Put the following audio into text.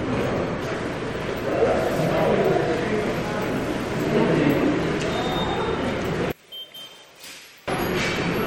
(no speech)